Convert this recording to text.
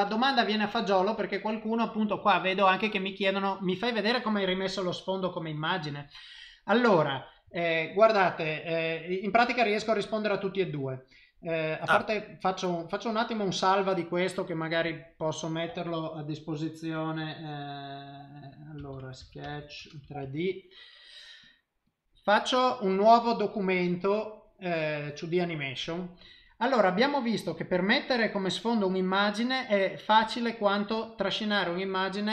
La domanda viene a fagiolo perché qualcuno, appunto, qua vedo anche che mi chiedono: mi fai vedere come hai rimesso lo sfondo come immagine? Allora, guardate, in pratica riesco a rispondere a tutti e due. A parte faccio un attimo un salva di questo, che magari posso metterlo a disposizione. Allora, Sketch 3D, faccio un nuovo documento 2D Animation. Allora, abbiamo visto che per mettere come sfondo un'immagine è facile quanto trascinare un'immagine